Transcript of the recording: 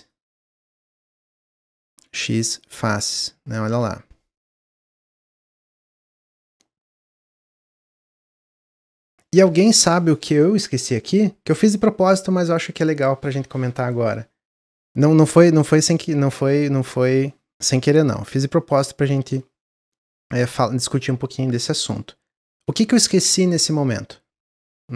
X faz, né? Olha lá. E alguém sabe o que eu esqueci aqui? Que eu fiz de propósito, mas eu acho que é legal pra gente comentar agora. Não foi sem querer, não. Eu fiz de propósito pra gente discutir um pouquinho desse assunto. O que eu esqueci nesse momento?